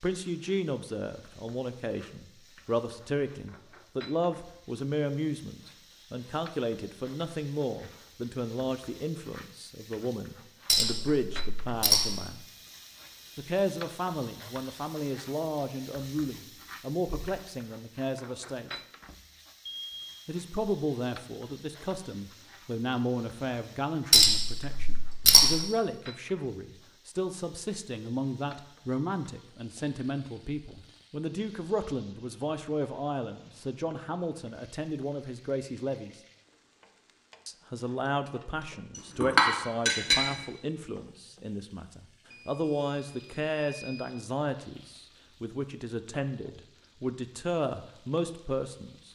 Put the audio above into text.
Prince Eugene observed, on one occasion, rather satirically, that love was a mere amusement, and calculated for nothing more than to enlarge the influence of the woman and abridge the power of the man. The cares of a family, when the family is large and unruly, are more perplexing than the cares of a state. It is probable, therefore, that this custom, though now more an affair of gallantry than of protection, is a relic of chivalry still subsisting among that romantic and sentimental people. When the Duke of Rutland was Viceroy of Ireland, Sir John Hamilton attended one of his Grace's levees. Has allowed the passions to exercise a powerful influence in this matter. Otherwise, the cares and anxieties with which it is attended would deter most persons